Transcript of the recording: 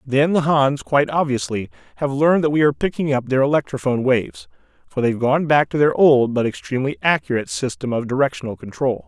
Then the Hans, quite obviously, have learned that we are picking up their electrophone waves, for they've gone back to their old but extremely accurate system of directional control.